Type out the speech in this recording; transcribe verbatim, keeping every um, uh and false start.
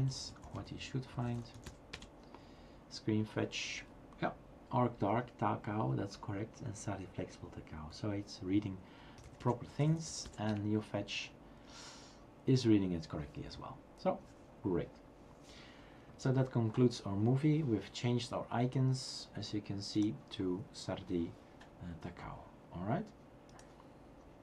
what you should find. Screen fetch, yeah, arc dark Takao, that's correct, and static flexible Takao. So it's reading proper things, and NeoFetch is reading it correctly as well. So great. So that concludes our movie. We've changed our icons, as you can see, to Sardi uh, Takao. All right.